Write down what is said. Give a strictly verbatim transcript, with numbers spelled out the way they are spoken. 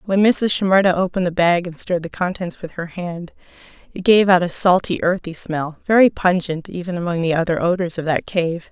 When Missus Shimerda opened the bag and stirred the contents with her hand, it gave out a salty, earthy smell, very pungent even among the other odors of that cave.